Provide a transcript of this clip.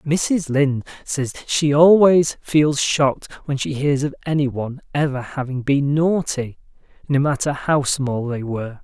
Mrs. Lynn says she always feels shocked when she hears of anyone ever having been naughty, no matter how small they were.